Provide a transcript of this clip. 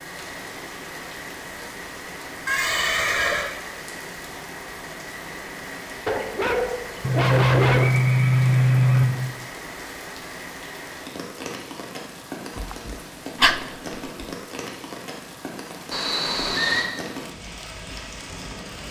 (no speech)